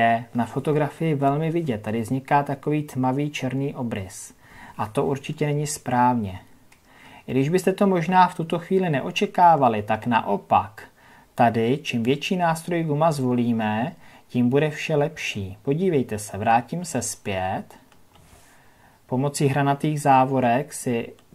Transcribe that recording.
Je na fotografii velmi vidět, tady vzniká takový tmavý černý obrys. A to určitě není správně. I když byste to možná v tuto chvíli neočekávali, tak naopak, tady čím větší nástroj guma zvolíme, tím bude vše lepší. Podívejte se, vrátím se zpět. Pomocí hranatých závorek si